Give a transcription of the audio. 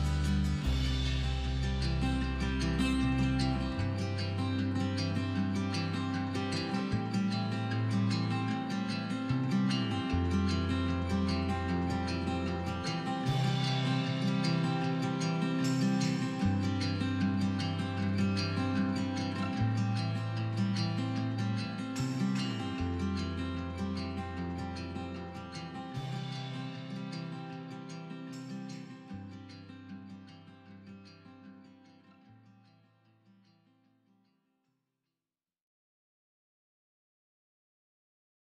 (no speech)